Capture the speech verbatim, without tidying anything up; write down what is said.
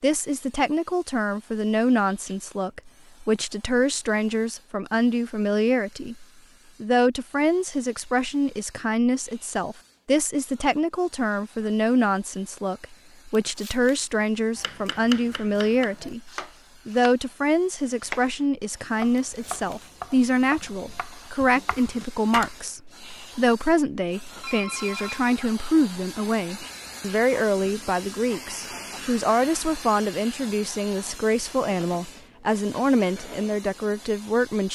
This is the technical term for the no-nonsense look, which deters strangers from undue familiarity, though to friends his expression is kindness itself. This is the technical term for the no-nonsense look, which deters strangers from undue familiarity, though to friends his expression is kindness itself. These are natural, correct, and typical marks, though present-day fanciers are trying to improve them away. Very early by the Greeks, whose artists were fond of introducing this graceful animal as an ornament in their decorative workmanship.